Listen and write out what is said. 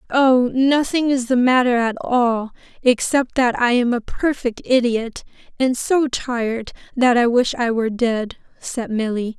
Oh, nothing is the matter at all, except that I am a perfect idiot, and so tired that I wish I were dead, said Milly.